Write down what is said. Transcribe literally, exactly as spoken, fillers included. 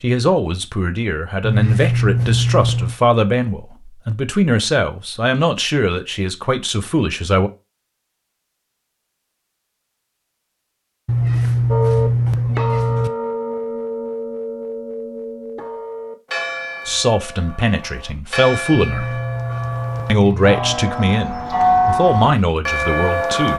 She has always, poor dear, had an inveterate distrust of Father Benwell, and between ourselves, I am not sure that she is quite so foolish as I w- soft and penetrating, fell full on her. The old wretch took me in, with all my knowledge of the world too.